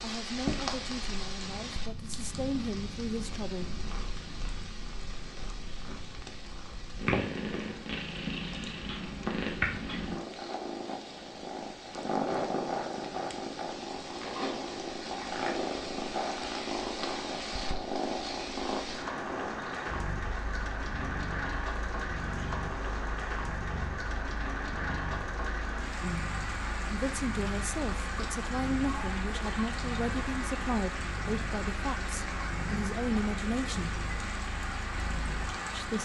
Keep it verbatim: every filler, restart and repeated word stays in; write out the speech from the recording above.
I have no other duty now in life but to sustain him through his trouble. Convincing to herself, but supplying nothing which had not already been supplied, both by the facts and his own imagination. This